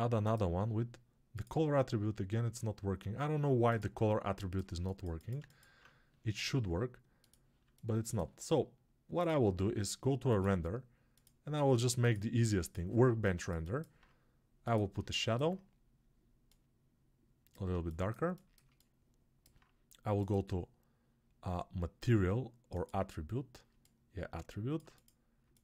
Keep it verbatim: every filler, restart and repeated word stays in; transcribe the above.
add another one with the color attribute. Again, it's not working. I don't know why the color attribute is not working. It should work, but it's not. So what I will do is go to a render, and I will just make the easiest thing, workbench render. I will put a shadow, a little bit darker. I will go to uh, material or attribute. Yeah, attribute.